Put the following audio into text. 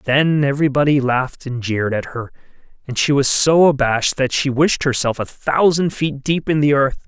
Then everybody laughed and jeered at her, and she was so abashed that she wished herself 1,000 feet deep in the earth.